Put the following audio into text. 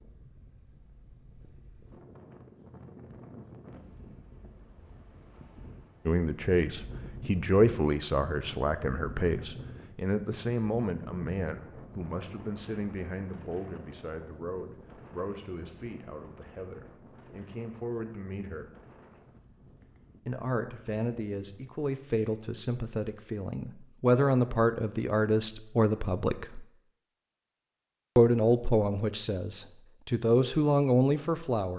During the chase, he joyfully saw her slacken her pace, and at the same moment a man, who must have been sitting behind the boulder beside the road, rose to his feet out of the heather, and came forward to meet her. In art, vanity is equally fatal to sympathetic feeling, whether on the part of the artist or the public. I quote an old poem which says, "To those who long only for flowers,